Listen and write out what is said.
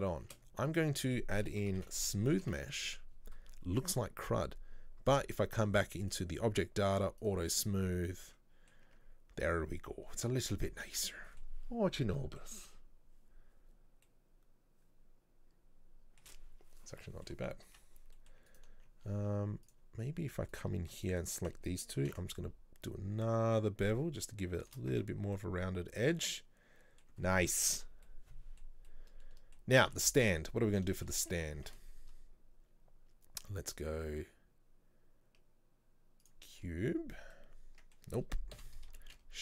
on. I'm going to add in smooth mesh. Looks like crud, but if I come back into the object data, auto smooth, there we go. It's a little bit nicer. What you know this? It's actually not too bad. Maybe if I come in here and select these two, I'm just going to do another bevel just to give it a little bit more of a rounded edge. Nice. Now the stand. What are we going to do for the stand? Let's go cube. Nope.